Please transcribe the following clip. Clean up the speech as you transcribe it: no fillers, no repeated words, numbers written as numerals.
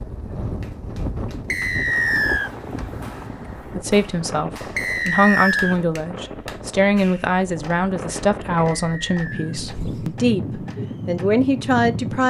But saved himself, and hung onto the window ledge, staring in with eyes as round as the stuffed owls on the chimney-piece. Deep, and when he tried to pry